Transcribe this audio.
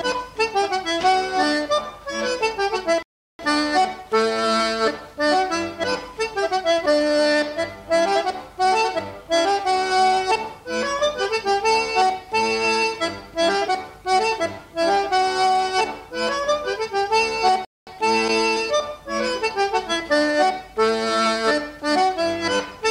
(no speech)